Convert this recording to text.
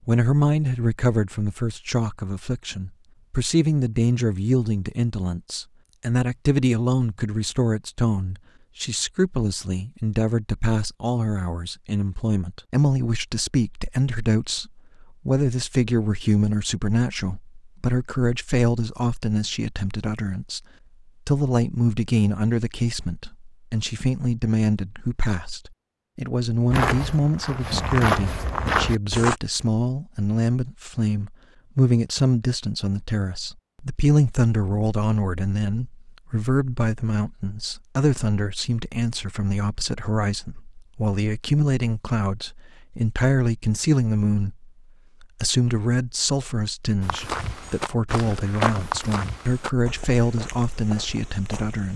When her mind had recovered from the first shock of affliction, perceiving the danger of yielding to indolence, and that activity alone could restore its tone, she scrupulously endeavored to pass all her hours in employment. Emily wished to speak to end her doubts whether this figure were human or supernatural, but her courage failed as often as she attempted utterance, till the light moved again under the casement, and she faintly demanded who passed. It was in one of these moments of obscurity that she observed a small and lambent flame moving at some distance on the terrace. The pealing thunder rolled onward, and then, reverbed by the mountains, other thunder seemed to answer from the opposite horizon, while the accumulating clouds, entirely concealing the moon, assumed a red, sulphurous tinge that foretold a violent storm. Her courage failed as often as she attempted utterance.